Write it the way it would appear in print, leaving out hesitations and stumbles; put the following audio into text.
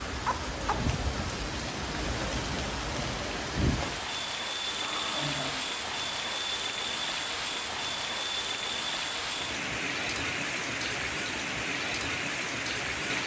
(no speech)